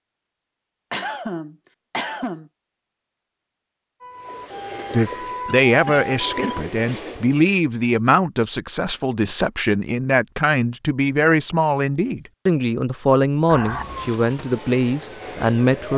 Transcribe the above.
If they ever escape it and believe the amount of successful deception in that kind to be very small indeed. On the following morning, she went to the place and met her